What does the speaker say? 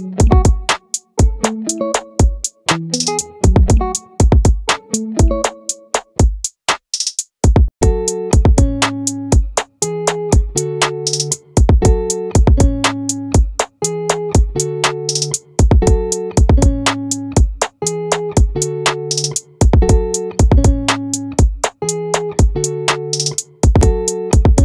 (no speech)